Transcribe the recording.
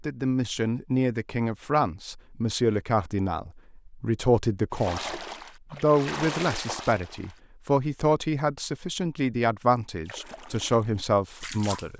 accepted the mission near the King of France, Monsieur le Cardinal," retorted the Comte, though with less asperity, for he thought he had sufficiently the advantage to show himself moderate.